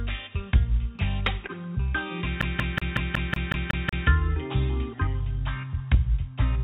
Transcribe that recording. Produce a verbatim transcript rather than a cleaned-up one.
(no speech)